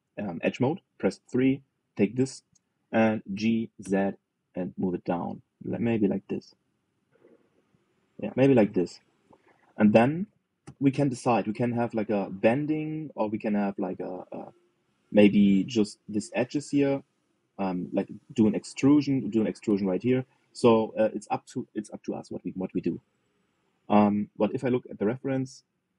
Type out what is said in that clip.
edge mode, press 3, take this, and G, Z, and move it down. Maybe like this. Yeah, maybe like this. And then we can decide. We can have like a bending, or we can have like maybe just this edges here, like do an extrusion right here. So it's up to us what we do. But if I look at the reference,